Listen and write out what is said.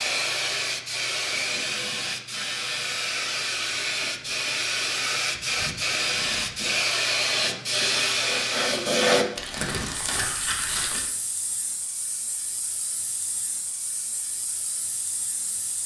(no speech)